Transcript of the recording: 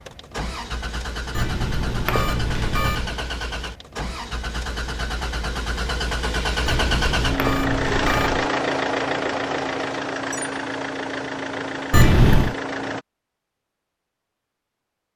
(no speech)